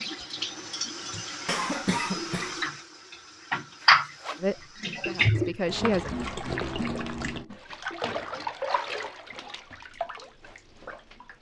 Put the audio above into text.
Perhaps because she has...